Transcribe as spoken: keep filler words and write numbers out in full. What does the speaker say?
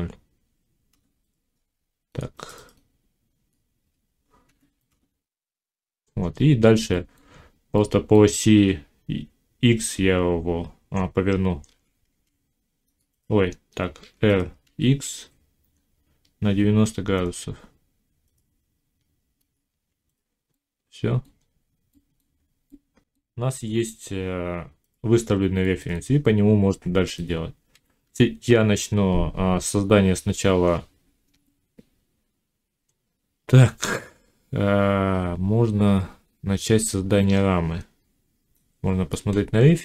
Так. Вот, и дальше просто по оси X я его а, поверну. Ой, так, эр икс на девяносто градусов. Все. У нас есть э, выставленный референс, и по нему можно дальше делать. Я начну э, создание сначала. Так, э, можно начать создание рамы. Можно посмотреть на референс.